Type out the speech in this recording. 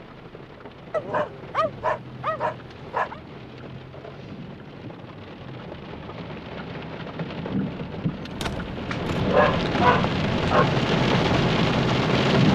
(no speech)